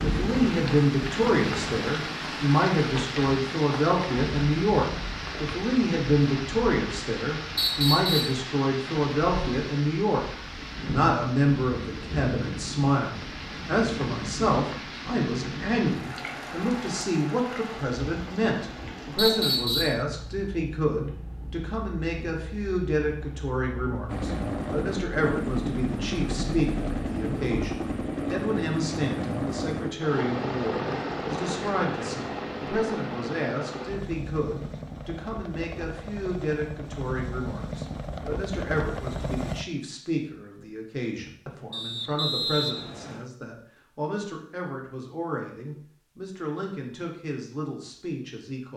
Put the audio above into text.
If Lee had been victorious there, he might have destroyed Philadelphia and New York. If Lee had been victorious there, he might have destroyed Philadelphia and New York. Not a member of the cabinet smiled. As for myself, I was angry and looked to see what the president meant. The president was asked, if he could, to come and make a few dedicatory remarks. Mr. Everett was to be the chief speaker of the occasion. Edwin M. Stanton, the Secretary of War, was described as him. The president was asked, if he could, to come and make a few dedicatory remarks. Mr. Everett was to be the chief speaker of the occasion. The platform in front of the president says that while Mr. Everett was orating, Mr. Lincoln took his little speech, as he called